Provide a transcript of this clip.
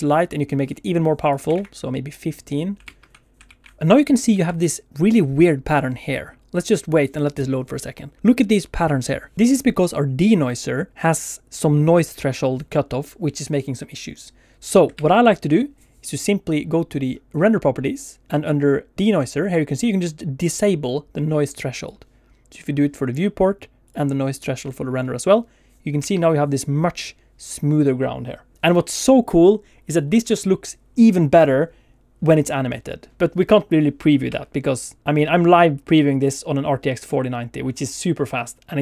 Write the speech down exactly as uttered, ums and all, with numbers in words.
light and you can make it even more powerful. So maybe fifteen. And now you can see you have this really weird pattern here. Let's just wait and let this load for a second. Look at these patterns here. This is because our denoiser has some noise threshold cutoff, which is making some issues. So what I like to do is to simply go to the render properties, and under denoiser, here you can see you can just disable the noise threshold. So if you do it for the viewport and the noise threshold for the render as well, you can see now you have this much smoother ground here. And what's so cool is that this just looks even better when it's animated, but we can't really preview that because, I mean, I'm live previewing this on an R T X forty ninety, which is super fast, and